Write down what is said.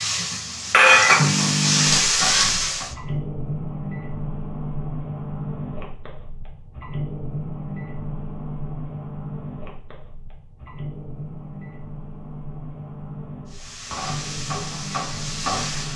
(no speech)